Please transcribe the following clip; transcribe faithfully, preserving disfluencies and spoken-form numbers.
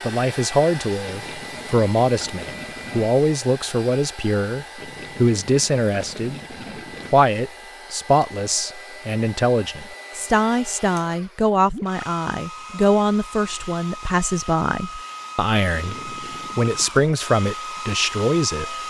But life is hard to live for a modest man who always looks for what is pure, who is disinterested, quiet, spotless, and intelligent. Sty, sty, go off my eye, go on the first one that passes by. Iron, when it springs from it, destroys it.